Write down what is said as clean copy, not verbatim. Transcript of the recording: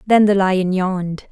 Then the lion yawned.